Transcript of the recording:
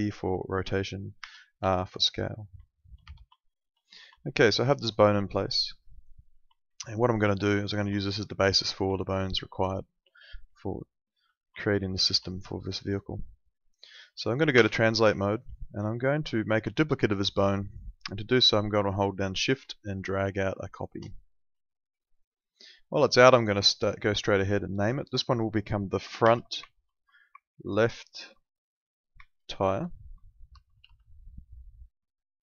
E for rotation, R for scale. Okay, so I have this bone in place, and what I'm going to do is I'm going to use this as the basis for the bones required for creating the system for this vehicle. So I'm going to go to translate mode, and I'm going to make a duplicate of this bone, and to do so I'm going to hold down shift and drag out a copy. While it's out, I'm going to go straight ahead and name it. This one will become the front left tire.